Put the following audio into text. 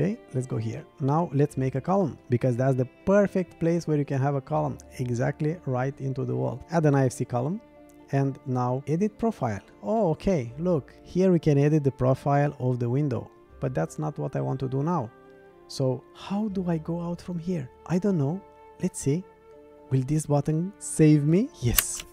Okay, let's go here. Now let's make a column, because that's the perfect place where you can have a column, exactly right into the wall. Add an IFC column. And now edit profile. Oh, okay, look, here we can edit the profile of the window, but that's not what I want to do now. So how do I go out from here? I don't know. Let's see. Will this button save me? Yes.